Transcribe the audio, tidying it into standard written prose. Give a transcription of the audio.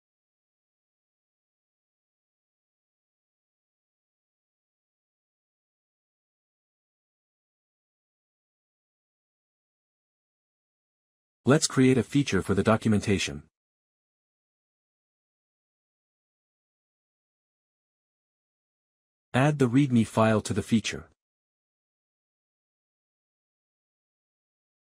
Let's create a feature for the documentation. Add the README file to the feature.